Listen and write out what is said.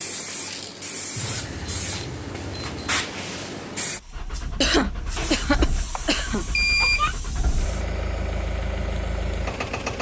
(no speech)